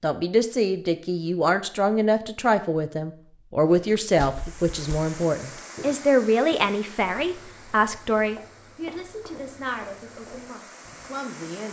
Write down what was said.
Don't be deceived, Dickie. You aren't strong enough to trifle with him, or with yourself, which is more important. Is there really any fairy? Asked Dory, who had listened to this narrative with open mouth. Clumsy and